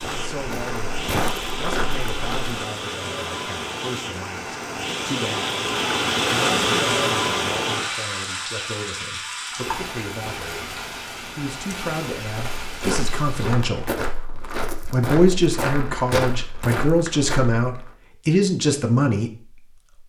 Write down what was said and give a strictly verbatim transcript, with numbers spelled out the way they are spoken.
So long. That's what made a thousand dollars on that account. First and last. Two dollars. Left over him, but quickly evaporated. He was too proud to add, "This is confidential. My boys just entered college. My girls just come out. It isn't just the money.